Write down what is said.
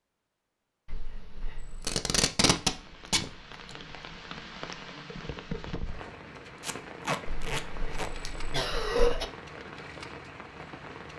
(no speech)